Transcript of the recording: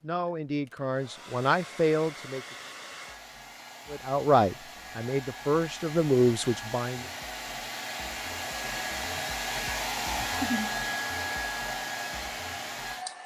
No, indeed, Carnes. When I failed to make it outright, I made the first of the moves which bind.